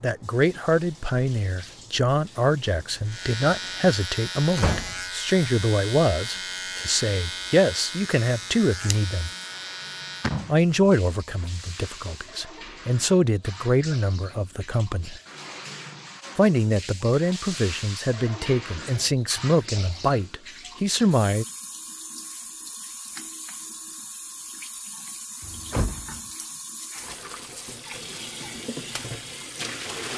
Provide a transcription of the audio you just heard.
That great-hearted pioneer, John R. Jackson, did not hesitate a moment, stranger though I was, to say, "Yes, you can have 2 if you need them." I enjoyed overcoming the difficulties, and so did the greater number of the company. Finding that the boat and provisions had been taken and seeing smoke in the bight, he surmised